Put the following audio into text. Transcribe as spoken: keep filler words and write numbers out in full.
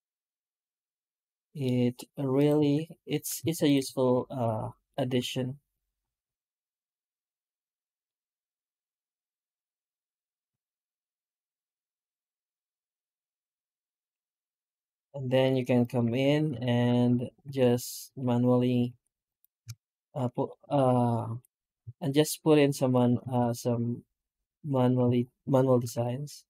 It really it's it's a useful uh addition. And then you can come in and just manually uh put uh and just put in some man, uh some manually manual designs.